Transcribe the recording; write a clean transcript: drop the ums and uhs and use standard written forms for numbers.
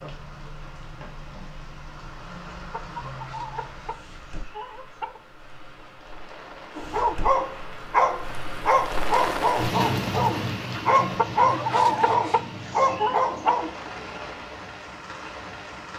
(no speech)